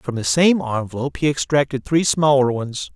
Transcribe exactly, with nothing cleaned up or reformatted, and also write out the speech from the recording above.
From the same envelope, he extracted three smaller ones.